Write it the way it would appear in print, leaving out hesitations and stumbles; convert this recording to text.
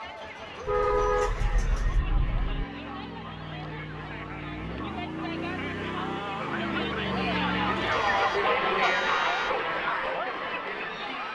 (no speech)